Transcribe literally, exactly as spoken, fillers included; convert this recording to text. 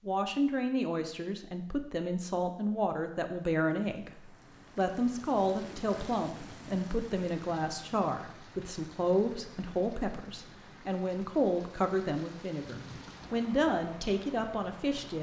Wash and drain the oysters and put them in salt and water that will bear an egg. Let them scald till plump and put them in a glass jar with some cloves and whole peppers, and when cold, cover them with vinegar. When done, take it up on a fish dish